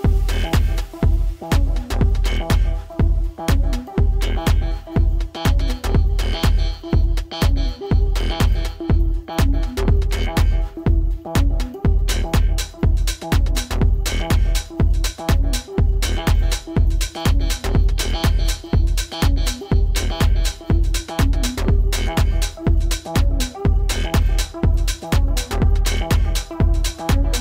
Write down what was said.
(no speech)